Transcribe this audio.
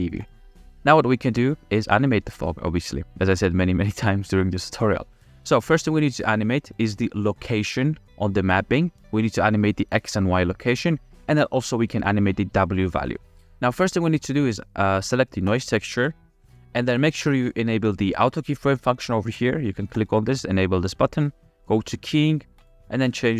TV. Now what we can do is animate the fog, obviously, as I said many times during this tutorial. So first thing we need to animate is the location on the mapping. We need to animate the X and Y location, and then also we can animate the W value. Now first thing we need to do is select the noise texture, and then make sure you enable the auto keyframe function over here. You can click on this, enable this button, go to keying, and then change